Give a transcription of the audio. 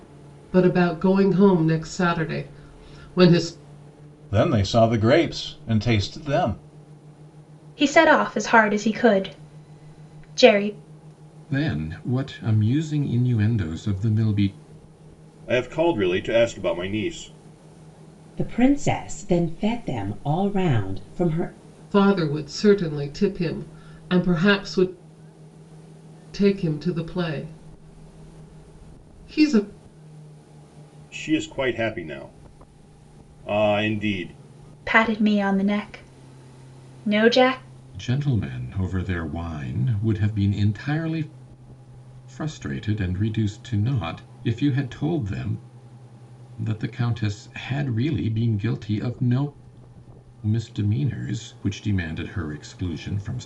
but about going home next Saturday, when his... Then they saw the grapes and tasted them. He set off as hard as he could. Jerry. Then, what amusing innuendos of the Milby... I have called really to ask about my niece. The princess then fed them all round from her... Father would certainly tip him, and perhaps would take him to the play. She is quite happy now. Ah, indeed. Patted me on the neck. No, Jack? Gentlemen over their wine would have been entirely frustrated and reduced to naught if you had told them that the Countess had really been guilty of no misdemeanors which demanded her exclusion from